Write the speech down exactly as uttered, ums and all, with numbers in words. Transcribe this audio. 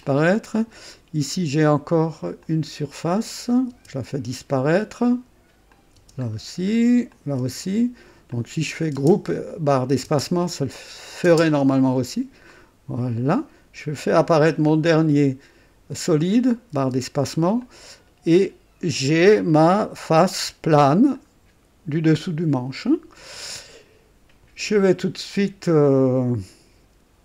disparaître. Ici, j'ai encore une surface. Je la fais disparaître. Là aussi, là aussi. Donc, si je fais groupe barre d'espacement, ça le ferait normalement aussi. Voilà. Je fais apparaître mon dernier solide, barre d'espacement. Et j'ai ma face plane du dessous du manche. Je vais tout de suite... Euh,